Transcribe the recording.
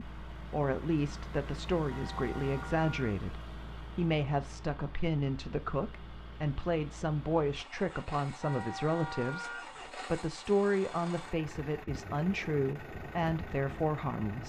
or at least that the story is greatly exaggerated. He may have stuck a pin into the cook and played some boyish trick upon some of his relatives, but the story on the face of it is untrue and therefore harmless.